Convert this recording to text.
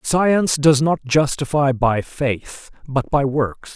Science does not justify by faith, but by works.